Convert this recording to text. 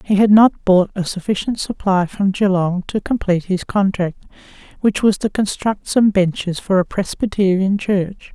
He had not bought a sufficient supply from Geelong to complete his contract, which was to construct some benches for a Presbyterian church.